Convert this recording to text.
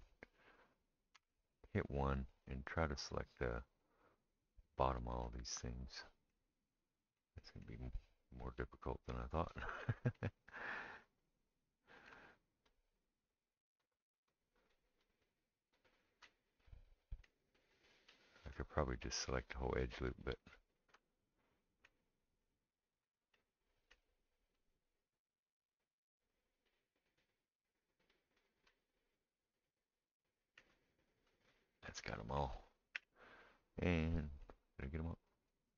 hit 1 and try to select the bottom of all these things. It's going to be more difficult than I thought. I could probably just select the whole edge loop, but that's got them all. And did I get them all?